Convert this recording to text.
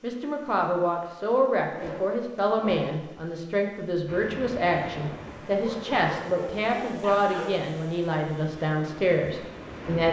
Mr. Micawber walked so erect before his fellow man on the strength of this virtuous action that his chest looked half as broad again when he lighted us downstairs.